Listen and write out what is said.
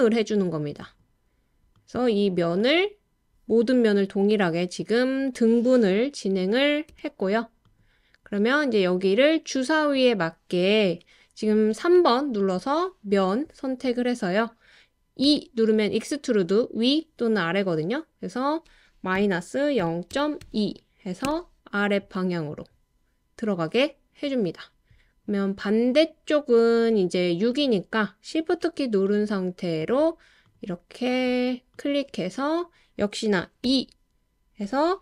설명을 해주는 겁니다. 그래서 이 면을 모든 면을 동일하게 지금 등분을 진행을 했고요. 그러면 이제 여기를 주사위에 맞게 지금 3번 눌러서 면 선택을 해서요. 2 누르면 익스트루드 위 또는 아래거든요. 그래서 마이너스 0.2 해서 아래 방향으로 들어가게 해줍니다. 그러면 반대쪽은 이제 6이니까 Shift 키 누른 상태로 이렇게 클릭해서 역시나 2 해서